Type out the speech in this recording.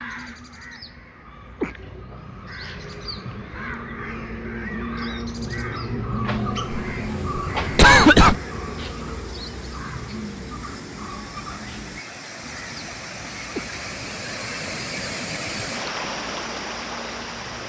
(no speech)